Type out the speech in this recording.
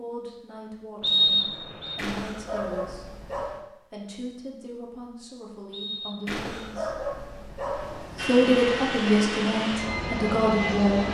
old night watchmen and night elders, and tooted their weapon sorrowfully on their wings. So did it happen yesternight at the garden wall.